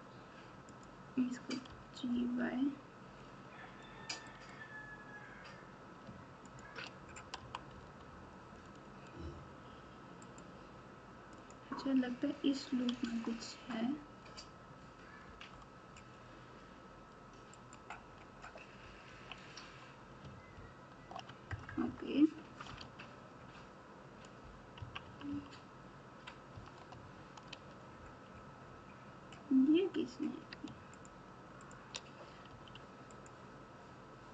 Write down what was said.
इसको GY अच्छा लगता है इस लूप में कुछ है। ओके ये किसने